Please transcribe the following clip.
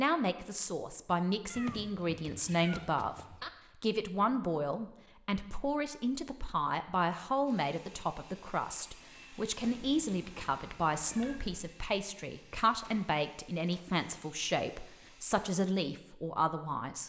Now make the sauce by mixing the ingredients named above. Give it one boil and pour it into the pie by a hole made at the top of the crust, which can easily be covered by a small piece of pastry cut and baked in any fanciful shape, such as a leaf or otherwise.